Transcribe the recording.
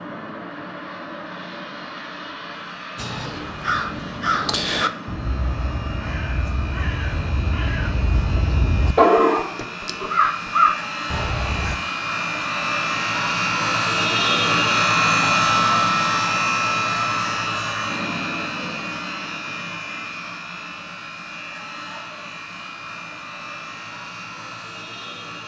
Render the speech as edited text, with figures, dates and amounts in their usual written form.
(no speech)